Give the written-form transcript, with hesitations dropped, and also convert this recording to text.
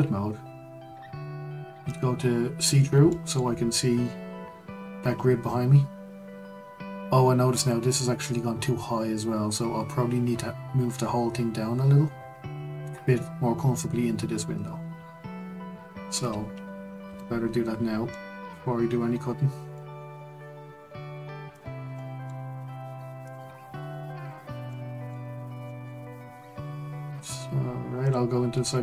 mode. Let's go to see-through so I can see that grid behind me. Oh, I notice now this has actually gone too high as well, so I'll probably need to move the whole thing down a little bit more comfortably into this window. So better do that now before I do any cutting. So right, I'll go into the side.